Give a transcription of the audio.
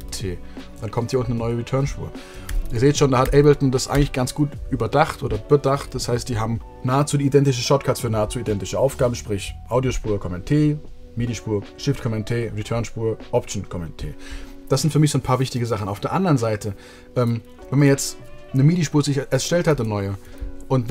T. Dann kommt hier unten eine neue Return-Spur. Ihr seht schon, da hat Ableton das eigentlich ganz gut überdacht oder bedacht. Das heißt, die haben nahezu identische Shortcuts für nahezu identische Aufgaben, sprich Audiospur, Command T, MIDI-Spur, Shift, Command T, Return-Spur, Option, Command T. Das sind für mich so ein paar wichtige Sachen. Auf der anderen Seite, wenn man jetzt eine MIDI-Spur sich erstellt hat, eine neue,